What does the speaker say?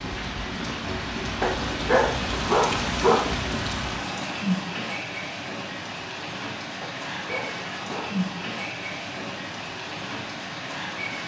(no speech)